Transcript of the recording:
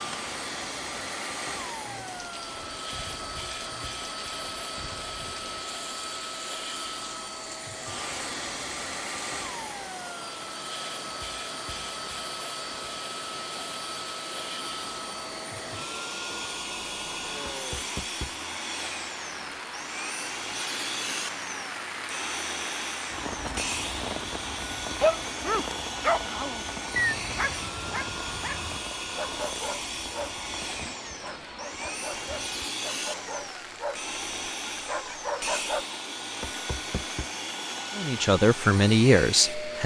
Each other for many years.